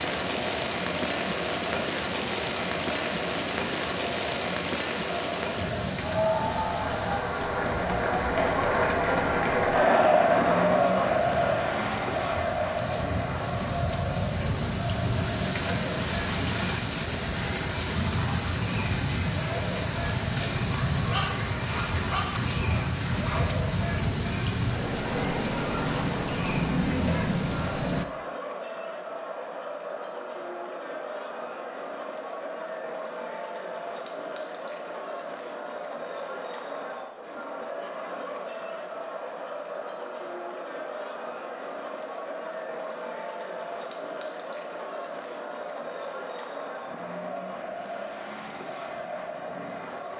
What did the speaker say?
(no speech)